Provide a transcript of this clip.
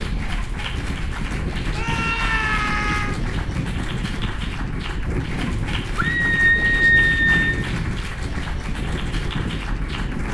(no speech)